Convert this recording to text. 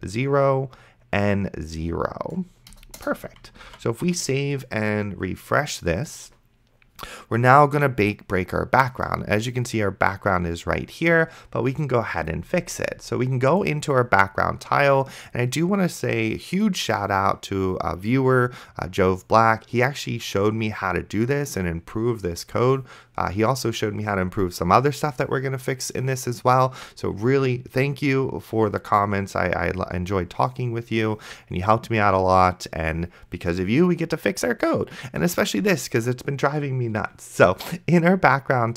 0, and 0. Perfect. So if we save and refresh this, we're now going to break our background. As you can see, our background is right here, but we can go ahead and fix it. So we can go into our background tile, and I do want to say a huge shout out to a viewer, Jove Black. He actually showed me how to do this and improve this code. He also showed me how to improve some other stuff that we're going to fix in this as well. So really, thank you for the comments. I enjoyed talking with you, and you helped me out a lot. And because of you, we get to fix our code, and especially this, because it's been driving me nuts. So in our background